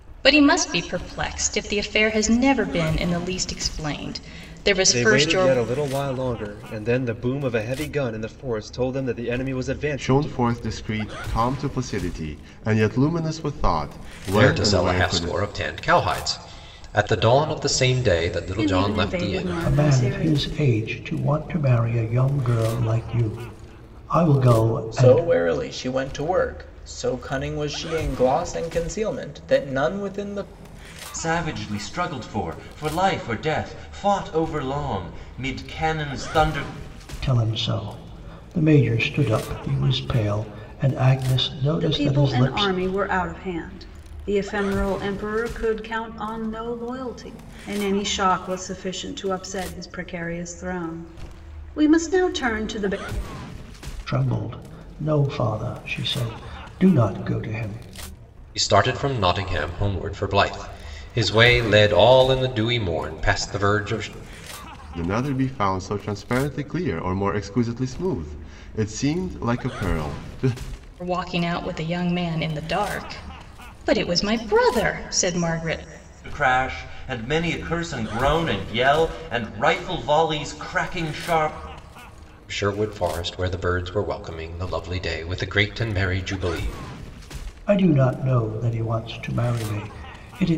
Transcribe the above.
But he must be perplexed if the affair has never been in the least explained. There was They waited yet a little while longer, and then the boom of a heavy gun in the forest told them that the enemy was advancing. Shone forth discreet, calm to placidity, and yet luminous with thought. There to sell a half-score of tanned cowhides. At the dawn of the same day that Little John left the inn. A man of his age to want to marry a young girl like you. I will go. So warily she went to work. So cunning was she in gloss and concealment, that none within the savagely struggled for life or death, fought over long, mid cannon's thunder. Tell him so. The major stood up. He was pale, and Agnes noticed that his lips... The people and army were out of hand. The ephemeral emperor could count on no loyalty, and any shock was sufficient to upset his precarious throne. We must now turn to the... Trembled. No, father, she said. Do not go to him. He started from Nottingham homeward for Blythe. His way led all in the dewy morn past the verge of... The nether be found so transparently clear or more exquisitely smooth. It seemed like a pearl. Walking out with a young man in the dark. But it was my brother, said Margaret. The crash, and many a curse and groan and yell, and rifle volleys cracking sharp. Sherwood Forest, where the birds were welcoming the lovely day with a great and merry jubilee. I do not know that he wants to marry me.